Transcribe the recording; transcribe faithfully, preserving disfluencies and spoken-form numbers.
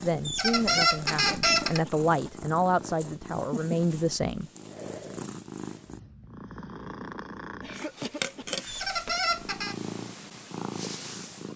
Then, seeing that nothing happened, and that the light and all outside the tower remained the same,